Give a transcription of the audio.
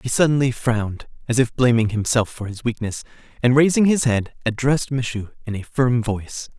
He suddenly frowned, as if blaming himself for his weakness, and raising his head, addressed Michu in a firm voice.